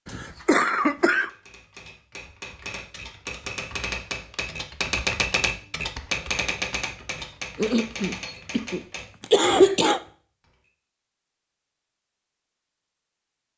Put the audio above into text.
(no speech)